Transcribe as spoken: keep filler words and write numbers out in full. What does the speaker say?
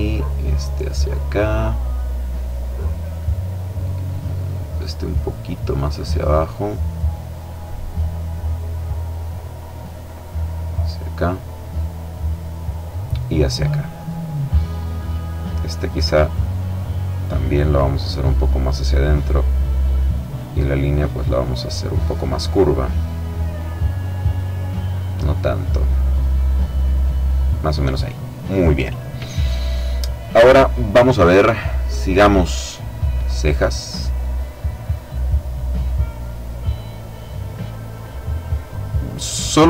y este hacia acá, este un poquito más hacia abajo, hacia acá y hacia acá. Este quizá también lo vamos a hacer un poco más hacia adentro y la línea pues la vamos a hacer un poco más curva, no tanto, más o menos ahí. Muy bien, ahora vamos a ver, sigamos, cejas, solo